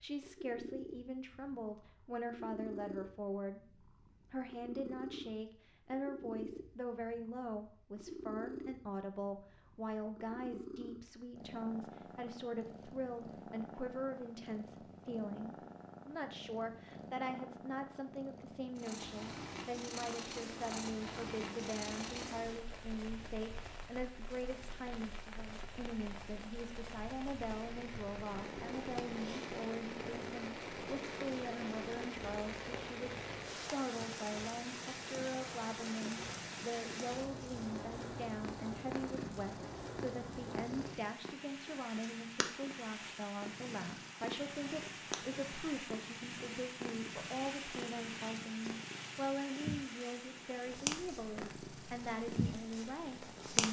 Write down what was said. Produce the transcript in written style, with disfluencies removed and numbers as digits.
She scarcely even trembled when her father led her forward. Her hand did not shake, and her voice, though very low, was firm and audible, while Guy's deep, sweet tones had a sort of thrill and quiver of intense feeling. I'm not sure that I had not something of the same notion, that he might appear suddenly forbid the band entirely for Amy's sake, and as the greatest kindness to her. In an instant he was beside Annabelle, and they drove off. Annabelle leaned forward and listened wistfully at her mother and Charles, till she was startled by a long sector of laburnum. The yellow gleam bent down and heavy with wet, so that the ends dashed against her bonnet and the crystal drops fell on her lap. I shall think it is a proof that you can forgive me for all the pain I am causing you. Well, Eileen yielded very amiably, and that is the only way.